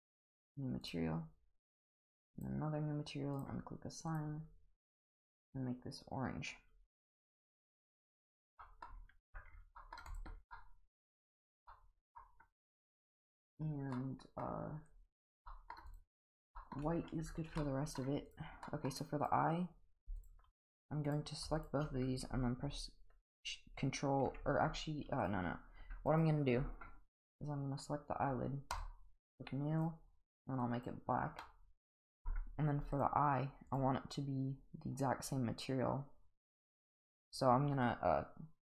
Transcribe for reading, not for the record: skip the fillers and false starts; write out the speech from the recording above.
new material, and another new material, unclick assign, and make this orange. And white is good for the rest of it. Okay, so for the eye, I'm going to select both of these and then press Control, or actually, no. What I'm going to do is I'm going to select the eyelid, click new, and I'll make it black. And then for the eye, I want it to be the exact same material. So I'm going to